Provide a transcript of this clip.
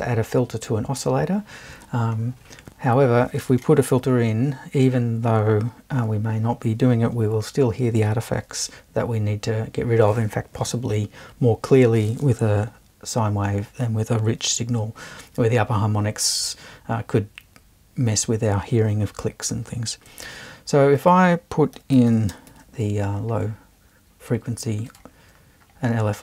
add a filter to an oscillator. However, if we put a filter in, even though we may not be doing it, we will still hear the artifacts that we need to get rid of. In fact, possibly more clearly with a sine wave than with a rich signal, where the upper harmonics could mess with our hearing of clicks and things. So if I put in the low frequency, an LF